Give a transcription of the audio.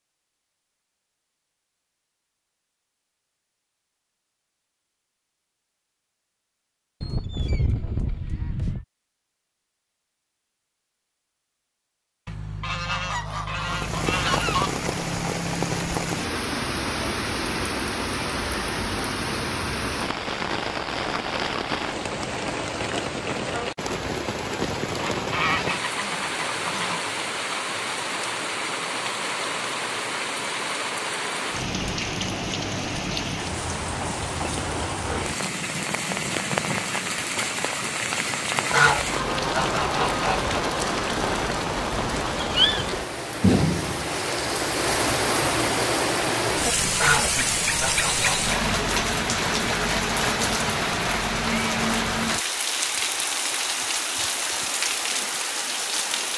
(no speech)